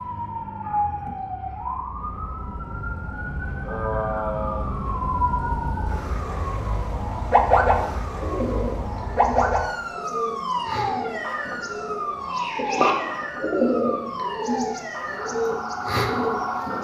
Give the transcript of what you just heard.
(no speech)